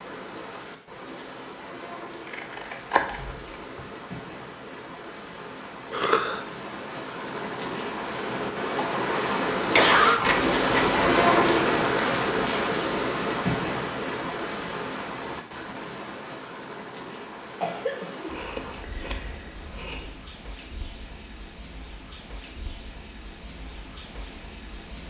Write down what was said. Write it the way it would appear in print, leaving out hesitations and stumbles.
(no speech)